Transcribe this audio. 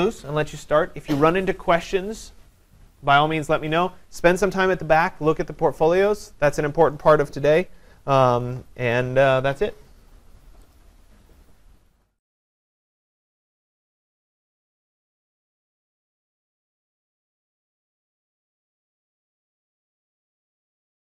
and let you start. If you run into questions, by all means let me know. Spend some time at the back, look at the portfolios. That's an important part of today. And that's it.